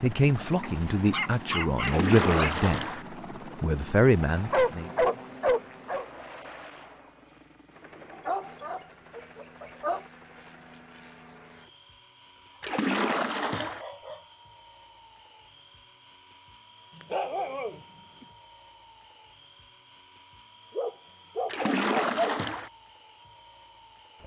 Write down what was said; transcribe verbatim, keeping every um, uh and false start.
they came flocking to the Acheron, or River of Death, where the ferryman